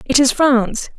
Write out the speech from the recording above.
It is France.